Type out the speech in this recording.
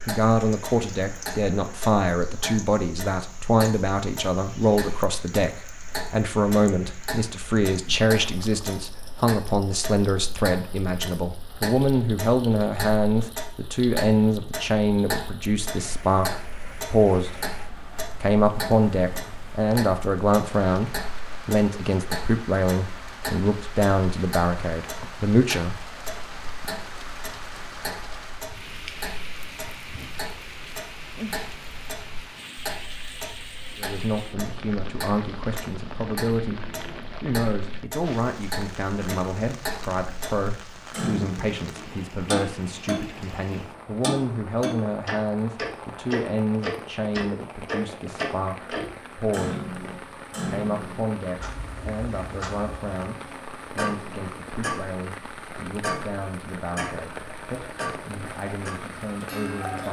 Guard on the quarterdeck dared not fire at the two bodies that, twined about each other, rolled across the deck, and for a moment Mr. Frere's cherished existence hung upon the slenderest thread imaginable. The woman who held in her hands the two ends of the chain that would produce this spark paused, came up upon deck, and, after a glance round, leant against the poop railing and looked down into the barricade. The moocher, was not in the humour to argue questions of probability. Who knows? It's all right, you confounded muddlehead, cried Crow, losing patience with his perverse and stupid companion. The woman who held in her hands the two ends of the chain that would produce this spark paused, came up upon deck, and, after a glance round, leaned against the poop railing and looked down into the barricade. In agony, he turned over